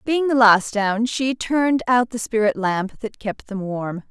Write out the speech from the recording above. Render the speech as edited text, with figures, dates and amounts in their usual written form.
Being the last down, she turned out the spirit lamp that kept them warm.